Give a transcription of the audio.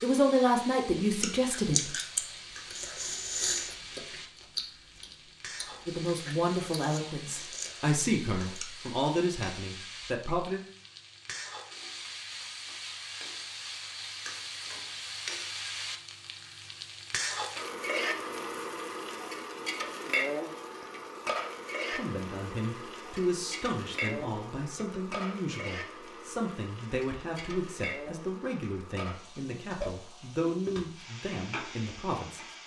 It was only last night that you suggested it. With the most wonderful eloquence. I see, Colonel, from all that is happening, that Providence... incumbent on him to astonish them all by something unusual. Something they would have to accept as the regular thing in the capital, though new them in the province.